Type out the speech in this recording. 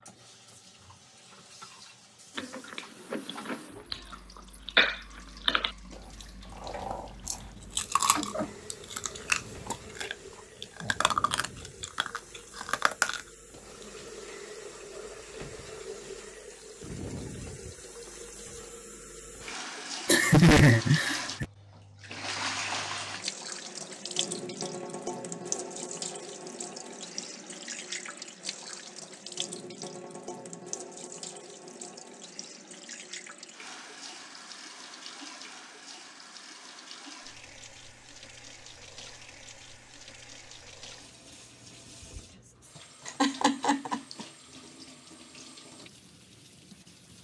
(no speech)